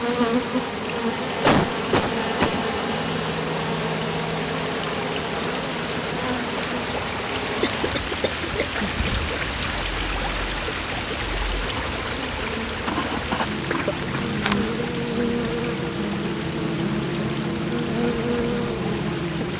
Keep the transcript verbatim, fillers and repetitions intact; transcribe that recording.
(no speech)